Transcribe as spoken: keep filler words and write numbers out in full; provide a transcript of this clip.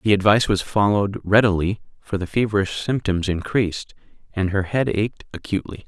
The advice was followed readily, for the feverish symptoms increased, and her head ached acutely.